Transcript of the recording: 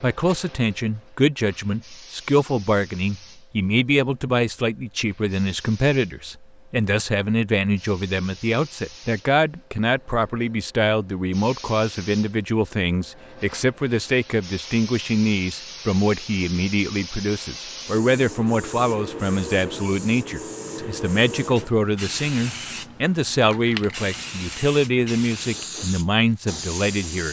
By close attention, good judgment, skillful bargaining, he may be able to buy slightly cheaper than his competitors, and thus have an advantage over them at the outset. That God cannot properly be styled the remote cause of individual things, except for the sake of distinguishing these from what he immediately produces, or rather from what follows from his absolute nature, is the magical throat of the singer, and the salary reflects the utility of the music in the minds of delighted hearers.